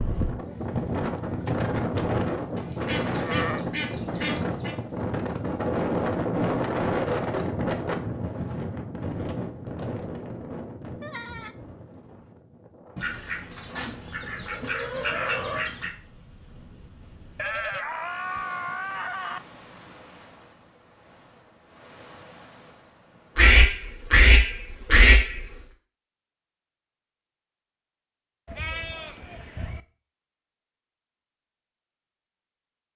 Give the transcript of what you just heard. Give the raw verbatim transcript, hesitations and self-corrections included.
(no speech)